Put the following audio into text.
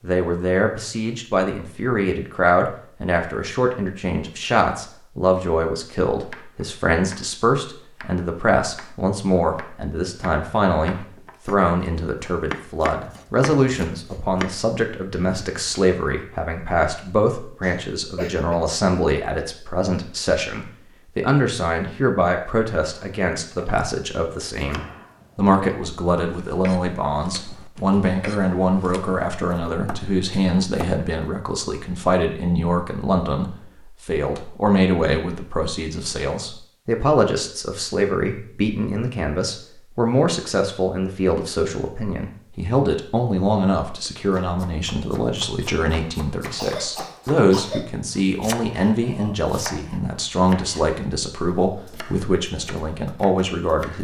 They were there besieged by the infuriated crowd, and after a short interchange of shots, Lovejoy was killed. His friends dispersed, and the press, once more, and this time finally, thrown into the turbid flood. Resolutions upon the subject of domestic slavery having passed both branches of the General Assembly at its present session, the undersigned hereby protest against the passage of the same. The market was glutted with Illinois bonds, one banker and one broker after another, to whose hands they had been recklessly confided in New York and London, failed, or made away with the proceeds of sales. The apologists of slavery, beaten in the canvass, were more successful in the field of social opinion. He held it only long enough to secure a nomination to the legislature in 1836. Those who can see only envy and jealousy in that strong dislike and disapproval with which Mr. Lincoln always regarded his